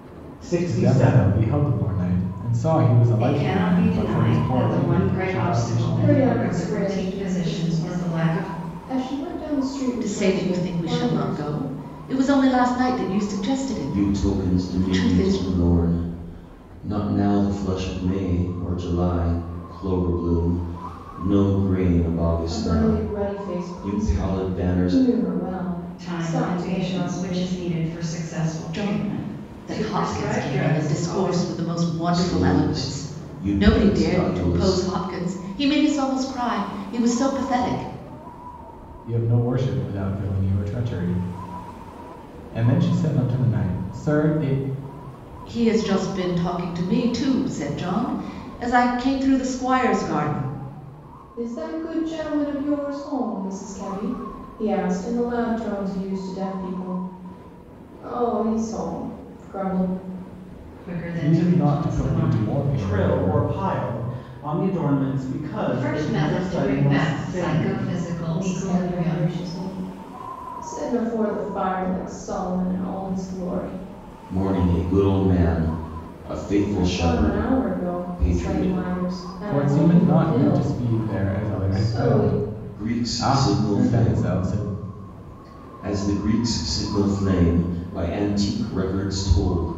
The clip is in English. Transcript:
67 beheld the poor knight, and saw he was a light man, but for his poor the one great obstacle in Hilbert's routine physicians was the lack of... As she went down the street... To say that you think we shall not go? It was only last night that you suggested it. You tokens dominions forlorn. Not now the flush of May or July, clover bloom, no grain of August now. You pallid banners. Time and patience which is needed for successful treatment. That Hopkins came in and discoursed with the most wonderful eloquence. Nobody dared to oppose Hopkins. He made us almost cry. He was so pathetic. You have no worship without villainy or treachery. And then she said unto the knight, Sir, He has just been talking to me too, said John, as I came through the squire's garden. Is that good gentleman of yours home, Mrs. Kebby? He asked in the loud tones he used to deaf people. Oh, he's home, grumbled. Quicker than you not to put more trill or pile on the adornments because the first method to bring back psychophysical equilibrium. Set before the fire like Solomon in all his glory. Mourning a good old man, a faithful shepherd, an hour ago, patriot. For it seemeth not good to speed there as others failed. Greeks signal flame. As the Greeks signal flame by antique records told.